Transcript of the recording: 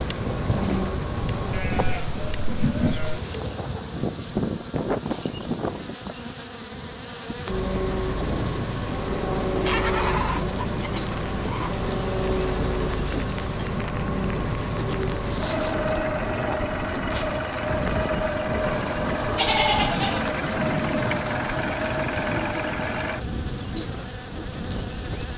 (no speech)